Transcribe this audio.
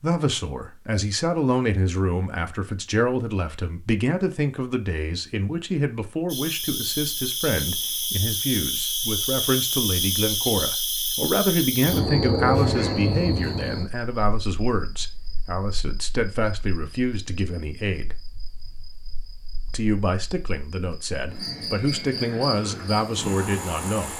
Vavasor, as he sat alone in his room after Fitzgerald had left him, began to think of the days in which he had before wished to assist his friend in his views with reference to Lady Glencora. Or rather, he began to think of Alice's behavior then, and of Alice's words. Alice had steadfastly refused to give any aid. "To you by Stickling," the note said, but who Stickling was, Vavasor did not know.